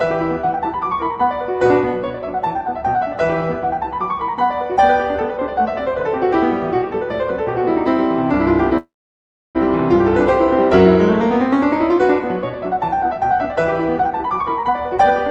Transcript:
(no speech)